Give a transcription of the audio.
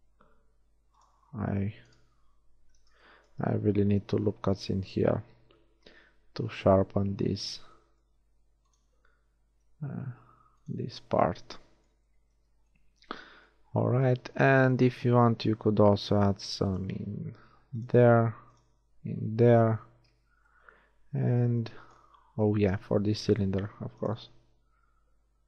I really need to look what's in here to sharpen this part. Alright, and if you want, you could also add some in there, and oh yeah, for this cylinder, of course.